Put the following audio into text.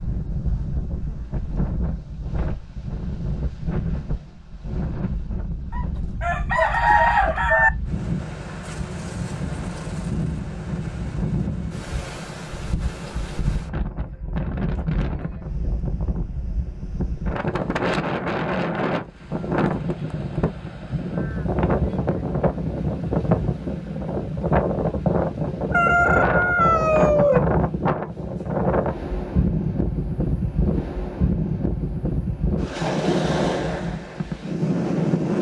(no speech)